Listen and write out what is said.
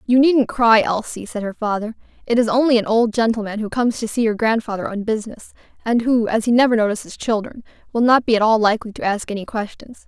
"You needn't cry, Elsie," said her father. "It is only an old gentleman who comes to see your grandfather on business, and who, as he never notices children, will not be at all likely to ask any questions.